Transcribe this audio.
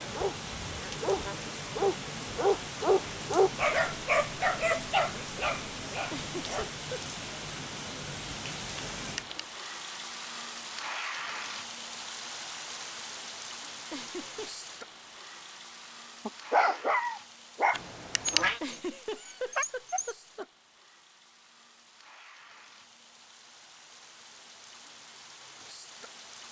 (no speech)